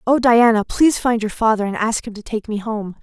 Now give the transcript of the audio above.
Oh, Diana, please find your father and ask him to take me home.